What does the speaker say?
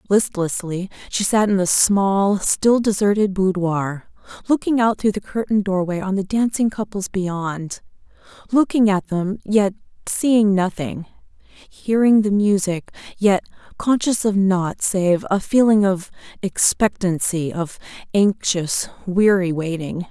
Listlessly, she sat in the small, still deserted boudoir, looking out through the curtained doorway on the dancing couples beyond, looking at them, yet seeing nothing, hearing the music, yet conscious of naught save a feeling of expectancy, of anxious, weary waiting.